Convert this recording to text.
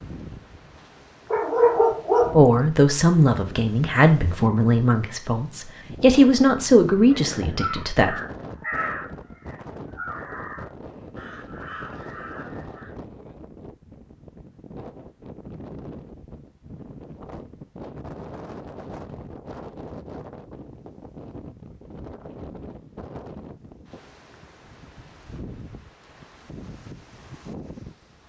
Or, though some love of gaming had been formerly among his faults, yet he was not so egregiously addicted to that.